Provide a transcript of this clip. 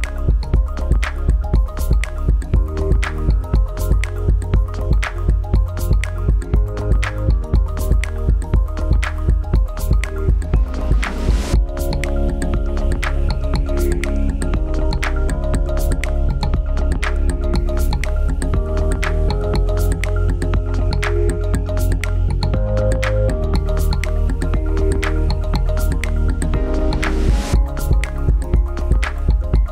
(no speech)